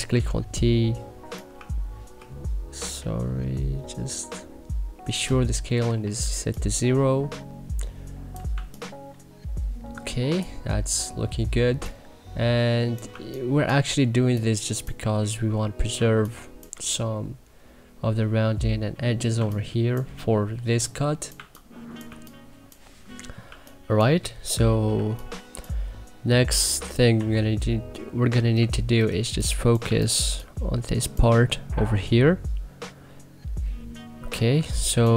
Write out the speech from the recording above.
Click on T. Sorry, just be sure the scaling is set to 0. Okay, that's looking good. And we're actually doing this just because we want to preserve some of the rounding and edges over here for this cut. Alright, so next thing we're gonna need to do is just focus on this part over here. Okay, so